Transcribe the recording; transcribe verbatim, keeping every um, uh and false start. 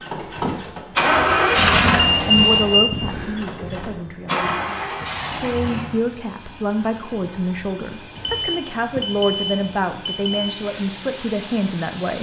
And what a low class youth with a peasantry idea, carrying steel caps slung by cords from their shoulder. What can the Catholic lords have been about that they managed to let me slip through their hands in that way?